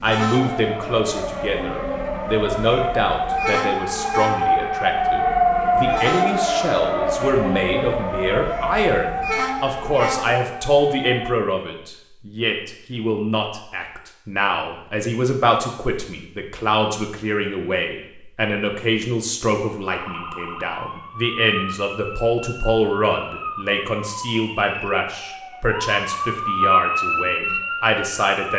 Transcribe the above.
I moved them closer together. There was no doubt that they were strongly attracted. The enemy's shells were made of mere iron. Of course, I have told the Emperor of it. Yet he will not act. Now, as he was about to quit me, the clouds were clearing away, and an occasional stroke of lightning came down. The ends of the pole-to-pole rod lay concealed by brush, perchance 50 yards away. I decided that